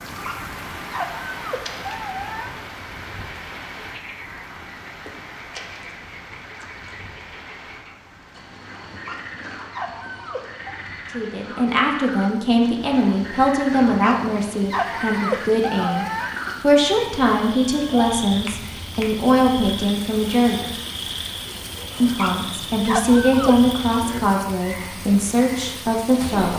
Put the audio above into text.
And after them came the enemy, pelting them without mercy and with good aim. For a short time he took lessons in oil painting from German and Hans, and proceeded down the cross causeway in search of the foe.